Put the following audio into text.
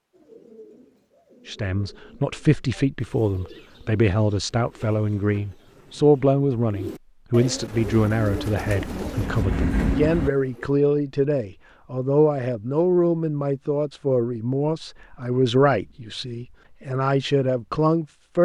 Stems, not 50 feet before them, they beheld a stout fellow in green, sore blown with running, who instantly drew an arrow to the head and covered them. Again very clearly today. Although I have no room in my thoughts for remorse, I was right, you see, and I should have clung